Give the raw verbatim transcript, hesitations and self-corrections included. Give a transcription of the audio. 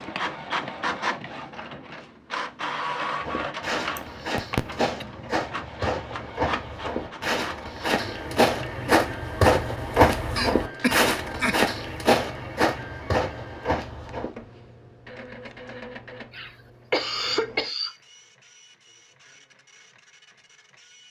(no speech)